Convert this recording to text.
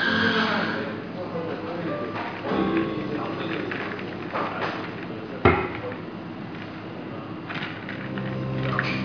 (no speech)